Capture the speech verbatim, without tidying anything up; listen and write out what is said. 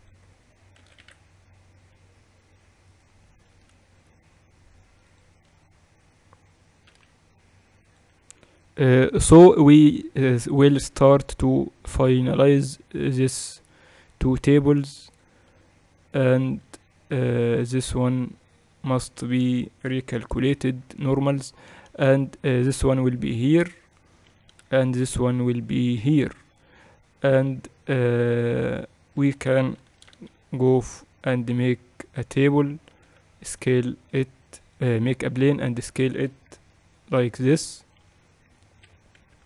Uh, so we uh, will start to finalize this two tables, and uh, this one must be recalculated normals, and uh, this one will be here and this one will be here, and uh, we can go f and make a table, scale it, uh, make a plane and scale it like this.